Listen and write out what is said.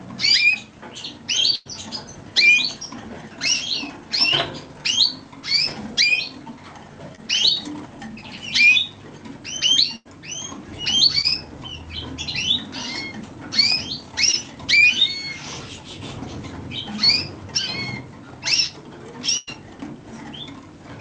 (no speech)